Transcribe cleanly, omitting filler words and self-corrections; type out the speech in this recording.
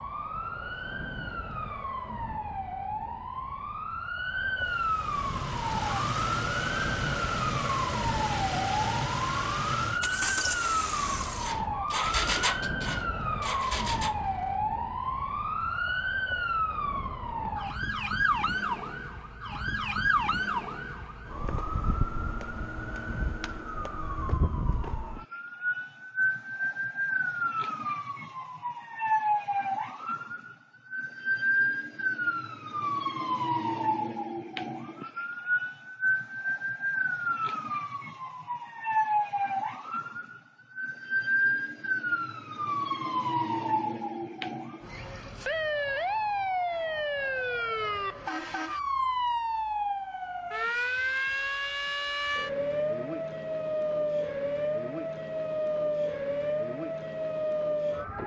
(no speech)